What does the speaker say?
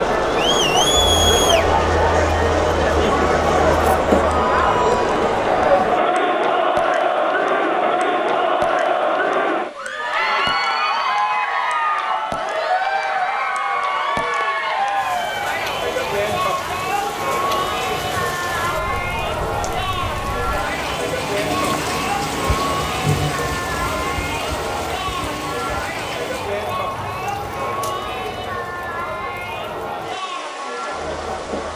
(no speech)